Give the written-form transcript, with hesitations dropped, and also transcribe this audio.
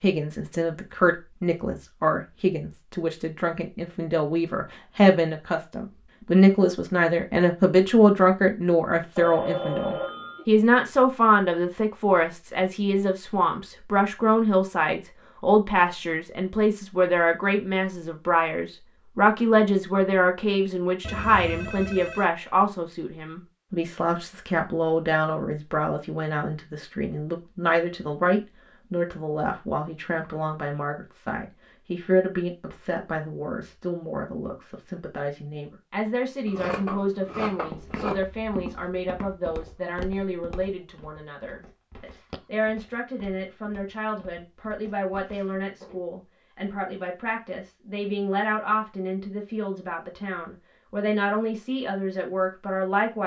Higgins instead of the curt Nicholas, or Higgins, to which the drunken infidel weaver had been accustomed. But Nicholas was neither an habitual drunkard nor a thorough infidel. He is not so fond of the thick forests as he is of swamps, brush-grown hillsides, old pastures, and places where there are great masses of briars. Rocky ledges where there are caves in which to hide and plenty of brush also suit him. But he slouched his cap low down over his brow as he went out into the street, and looked neither to the right nor to the left while he tramped along by Margaret's side. He feared of being upset by the words, still more the looks, of sympathizing neighbors. As their cities are composed of families, so their families are made up of those that are nearly related to one another. They are instructed in it from their childhood, partly by what they learn at school, and partly by practice, they being let out often into the fields about the town, where they not only see others at work, but are likewise